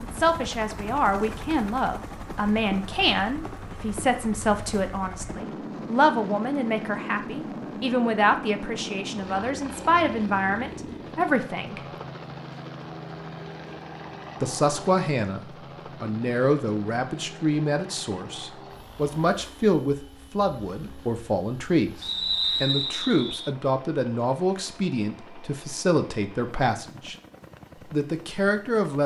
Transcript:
Selfish as we are, we can love. A man can, if he sets himself to it honestly. Love a woman and make her happy, even without the appreciation of others, in spite of environment, everything. The Susquehanna, a narrow though rapid stream at its source, was much filled with floodwood or fallen trees, and the troops adopted a novel expedient to facilitate their passage. That the character of